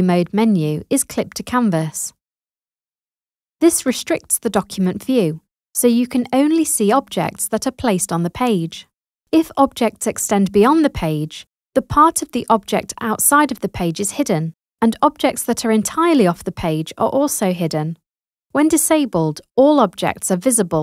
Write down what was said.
mode menu is clipped to canvas. This restricts the document view, so you can only see objects that are placed on the page. If objects extend beyond the page, the part of the object outside of the page is hidden, and objects that are entirely off the page are also hidden. When disabled, all objects are visible.